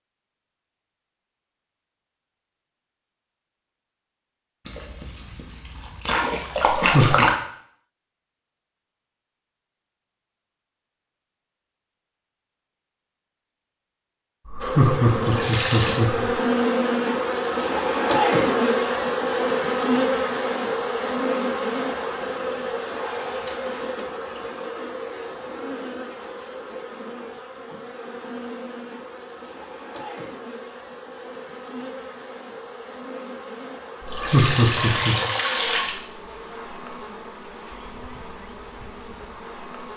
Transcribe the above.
(no speech)